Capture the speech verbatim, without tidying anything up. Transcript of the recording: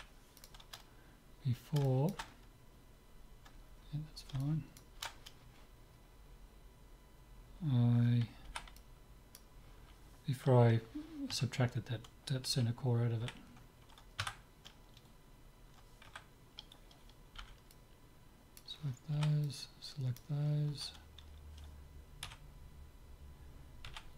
before, yeah, that's fine, I before I subtracted that, that center core out of it. Select those, select those.